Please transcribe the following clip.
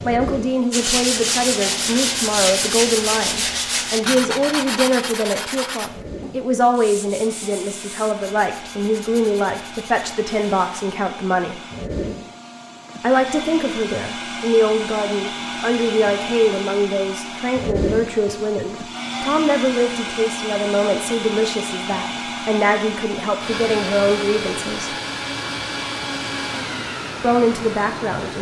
My Uncle Dean has appointed the Predators to meet tomorrow at the Golden Lion, and he has ordered a dinner for them at 2 o'clock. It was always an incident Mr. Tulliver liked, in his gloomy life, to fetch the tin box and count the money. I like to think of her there, in the old garden, under the arcade among those tranquil, virtuous women. Tom never lived to taste another moment so delicious as that, and Maggie couldn't help forgetting her own grievances. Thrown into the background